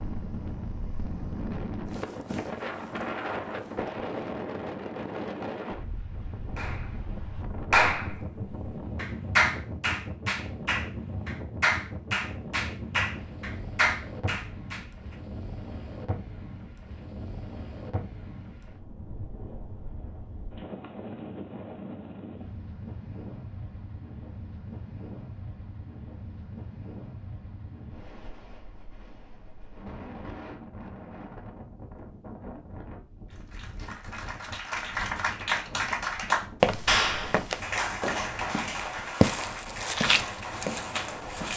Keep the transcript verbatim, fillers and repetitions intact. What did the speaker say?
(no speech)